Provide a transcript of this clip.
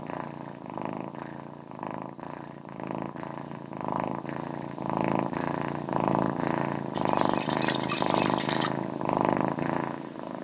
(no speech)